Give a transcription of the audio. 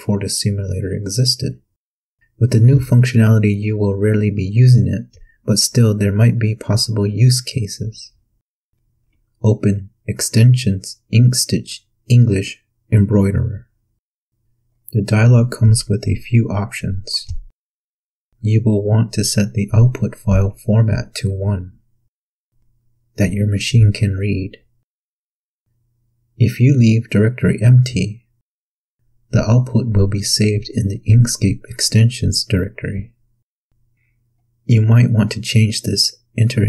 before the simulator existed. With the new functionality, you will rarely be using it, but still there might be possible use cases. Open Extensions Inkstitch English Embroiderer. The dialog comes with a few options. You will want to set the output file format to 1, that your machine can read. If you leave directory empty, the output will be saved in the Inkscape extensions directory. You might want to change this. Enter